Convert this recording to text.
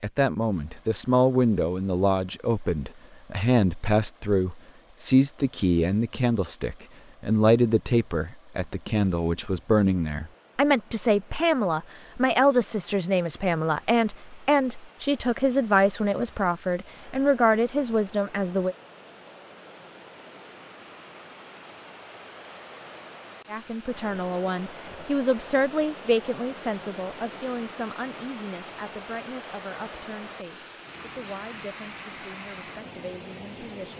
At that moment, the small window in the lodge opened. A hand passed through, seized the key and the candlestick, and lighted the taper at the candle which was burning there. I meant to say Pamela. My eldest sister's name is Pamela, and she took his advice when it was proffered, and regarded his wisdom as the and paternal one. He was absurdly, vacantly sensible of feeling some uneasiness at the brightness of her upturned face, with the wide difference between their respective ages and positions.